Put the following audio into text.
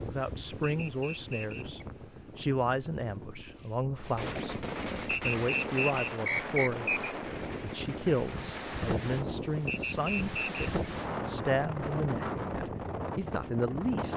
Without springs or snares, she lies in ambush among the flowers and awaits the arrival of the quarry, which she kills by administering a scientific stab in the neck. He's not in the least